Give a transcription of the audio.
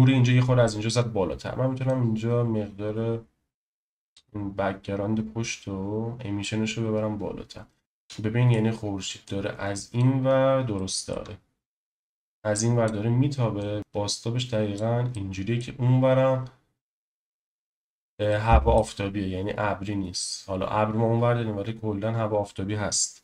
نور اینجا یه خورده از اینجا زد بالاتر. من میتونم اینجا مقدار این بک‌گراند پشت و امیشنش رو ببرم بالاتر. ببین یعنی خورشید داره از این ور درست داره، از این ور داره میتابه، باستابش دقیقاً اینجوریه که اون ورم هوا آفتابیه، یعنی ابری نیست. حالا ابر ما اون ور داریم ولی کلا هوا آفتابی هست.